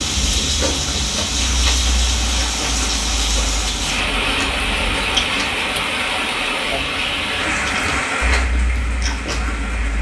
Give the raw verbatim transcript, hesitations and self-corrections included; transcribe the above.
(no speech)